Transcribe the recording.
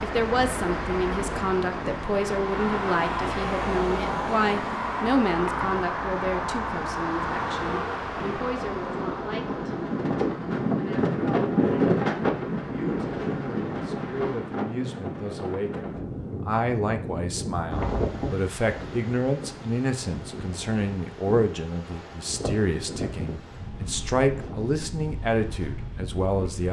If there was something in his conduct that Poyser wouldn't have liked if he had known it, why, no man's conduct will bear too close an inspection, and Poyser was not likely to know. The spirit of amusement thus awakened, I likewise smile, but affect ignorance and innocence concerning the origin of the mysterious ticking, and strike a listening attitude as well as the